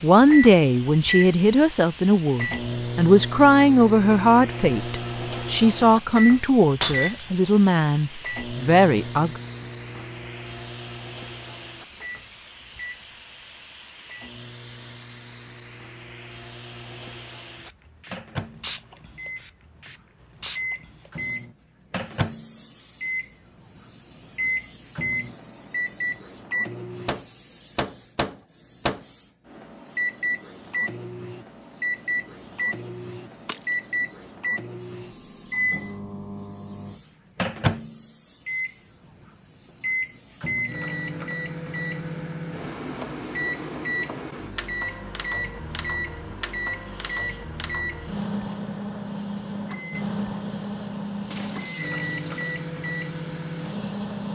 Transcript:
One day, when she had hid herself in a wood and was crying over her hard fate, she saw coming towards her a little man, very ugly.